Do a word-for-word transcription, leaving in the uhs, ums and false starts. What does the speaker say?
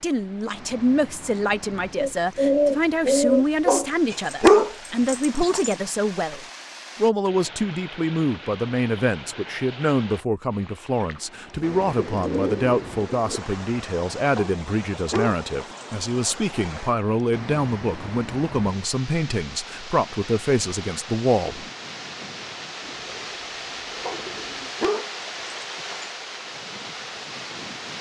Delighted, most delighted, my dear sir, to find how soon we understand each other, and that we pull together so well. Romola was too deeply moved by the main events, which she had known before coming to Florence, to be wrought upon by the doubtful, gossiping details added in Brigida's narrative. As he was speaking, Pyro laid down the book and went to look among some paintings, propped with their faces against the wall.